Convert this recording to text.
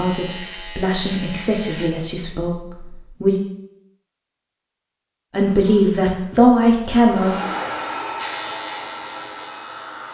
Margaret, blushing excessively as she spoke, and believe that though I cannot